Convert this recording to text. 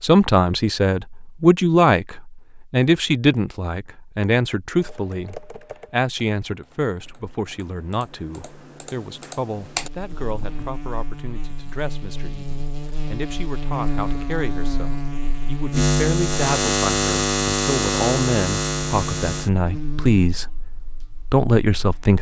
Sometimes he said, "Would you like?" And if she didn't like, and answered truthfully, as she answered at first before she learned not to, there was trouble. That girl had proper opportunity to dress Mr. Eden, and if she were taught how to carry herself, he would be fairly dazzled by her, and so would all men. Talk of that tonight, please. Don't let yourself think